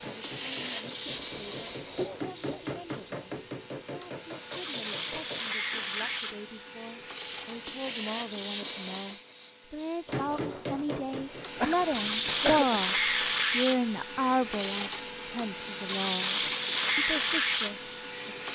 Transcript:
told them all they wanted to know. Big, long, sunny day, flooding, war. Here in the arbor like tents of the law. People sister.